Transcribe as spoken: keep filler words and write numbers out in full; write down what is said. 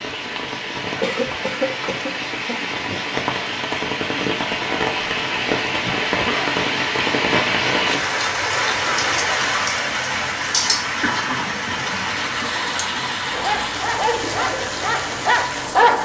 (no speech)